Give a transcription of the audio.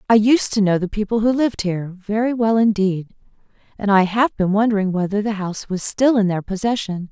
I used to know the people who lived here very well indeed, and I have been wondering whether the house was still in their possession.